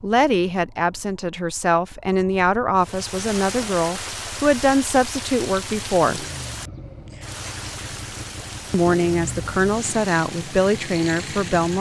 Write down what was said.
Letty had absented herself, and in the outer office was another girl who had done substitute work before. Morning as the Colonel set out with Billy Traynor for Belmont.